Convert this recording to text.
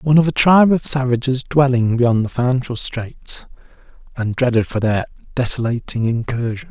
one of a tribe of savages dwelling beyond the financial straits, and dreaded for their desolating incursion.